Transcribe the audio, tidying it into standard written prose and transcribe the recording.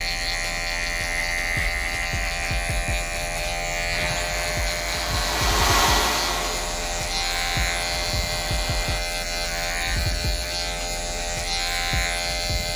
(no speech)